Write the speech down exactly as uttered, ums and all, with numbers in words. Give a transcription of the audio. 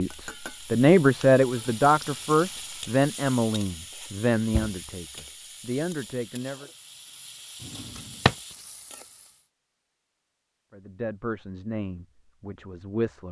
The neighbor said it was the doctor first, then Emmeline, then the undertaker. The undertaker never... for the dead person's name, which was Whistler.